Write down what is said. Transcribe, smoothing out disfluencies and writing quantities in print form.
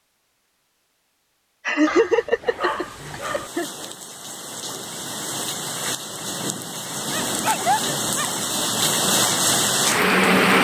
(no speech)